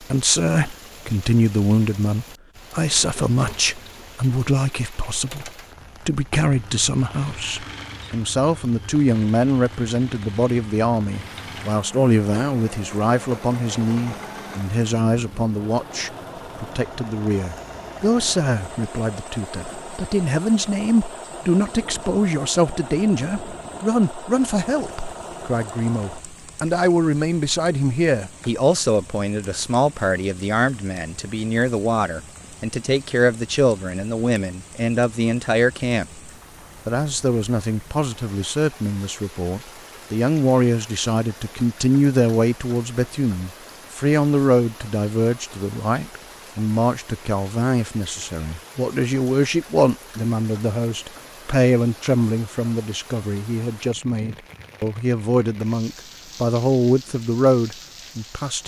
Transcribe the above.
And, sir, continued the wounded man, I suffer much, and would like, if possible, to be carried to some house. Himself and the two young men represented the body of the army, whilst Oliver, with his rifle upon his knee, and his eyes upon the watch, protected the rear. Go, sir, replied the tutor, but in heaven's name, do not expose yourself to danger. Run for help, cried Grimaud, and I will remain beside him here. He also appointed a small party of the armed men to be near the water, and to take care of the children and the women, and of the entire camp. But as there was nothing positively certain in this report, the young warriors decided to continue their way towards Bethune, free on the road to diverge to the right, and march to Calvin if necessary. What does your worship want? Demanded the host, pale and trembling from the discovery he had just made. He avoided the monk by the whole width of the road, and passed